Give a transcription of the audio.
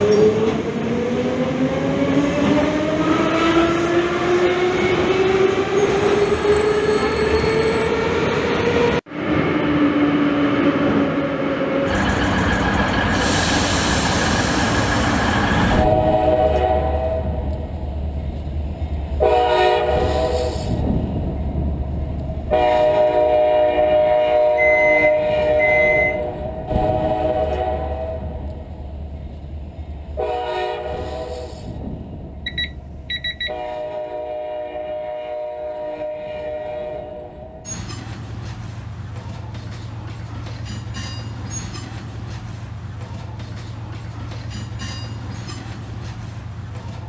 (no speech)